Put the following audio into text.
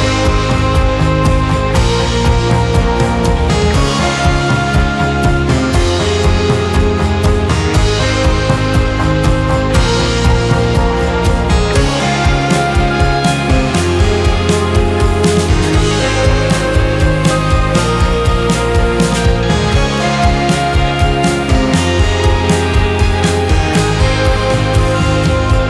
(no speech)